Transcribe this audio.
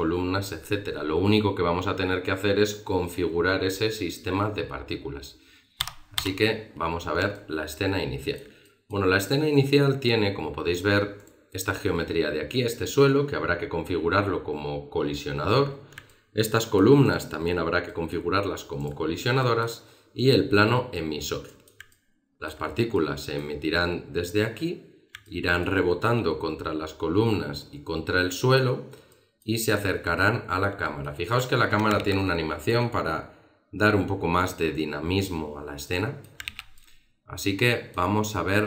columnas, etc. Lo único que vamos a tener que hacer es configurar ese sistema de partículas. Así que vamos a ver la escena inicial. Bueno, la escena inicial tiene, como podéis ver, esta geometría de aquí, este suelo, que habrá que configurarlo como colisionador. Estas columnas también habrá que configurarlas como colisionadoras y el plano emisor. Las partículas se emitirán desde aquí, irán rebotando contra las columnas y contra el suelo y se acercarán a la cámara. Fijaos que la cámara tiene una animación para dar un poco más de dinamismo a la escena. Así que vamos a ver